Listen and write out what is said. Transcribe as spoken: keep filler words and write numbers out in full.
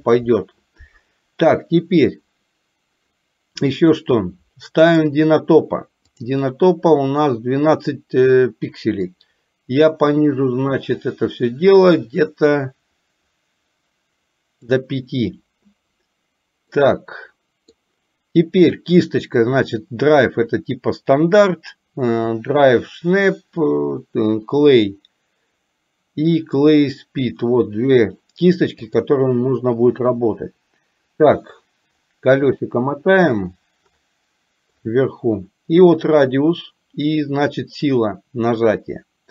пойдет. Так, теперь еще что? Ставим динотопа. Динотопа у нас двенадцать э, пикселей. Я понижу, значит, это все дело где-то до пяти. Так. Теперь кисточка, значит, драйв это типа стандарт. Драйв Snap, Clay и Clay Speed. Вот две кисточки, которыми нужно будет работать. Так, колесико мотаем вверху. И вот радиус и, значит, сила нажатия.